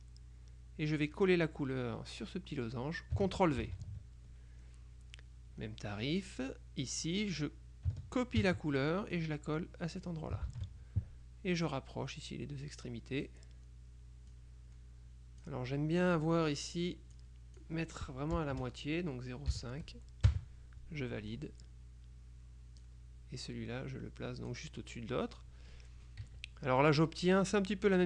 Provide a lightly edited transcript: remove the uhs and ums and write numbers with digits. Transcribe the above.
Et je vais coller la couleur sur ce petit losange, CTRL V. Même tarif, ici je copie la couleur et je la colle à cet endroit-là. Et je rapproche ici les deux extrémités. Alors j'aime bien avoir ici, mettre vraiment à la moitié, donc 0,5. Je valide. Et celui-là, je le place donc juste au-dessus de l'autre. Alors là, j'obtiens, c'est un petit peu la même